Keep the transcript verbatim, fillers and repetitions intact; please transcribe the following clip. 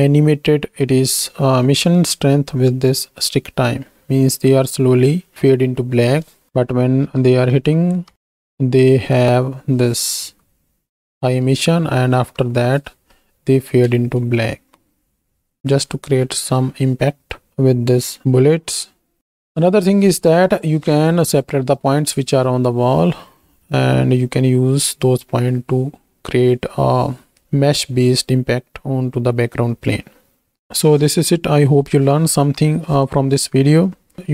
animated. It is uh, mission strength with this stick time, means they are slowly fade into black, but when they are hitting they have this high emission and after that they fade into black, just to create some impact with this bullets. Another thing is that you can separate the points which are on the wall and you can use those points to create a mesh based impact onto the background plane. So this is it. I hope you learned something uh, from this video.